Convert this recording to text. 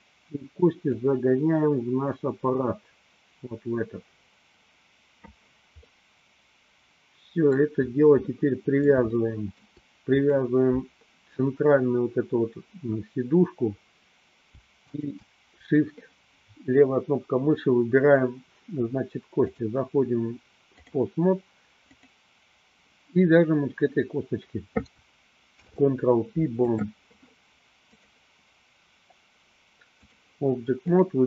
И кости загоняем в наш аппарат. Вот в этот. Все, это дело теперь привязываем. Привязываем центральную вот эту вот сидушку. И Shift, левая кнопка мыши, выбираем, значит, кости. Заходим в PostMod и вяжем вот к этой косточке. Ctrl-P, Bone. Object Mode.